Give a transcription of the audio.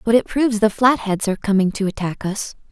but it proves the Flatheads are coming to attack us.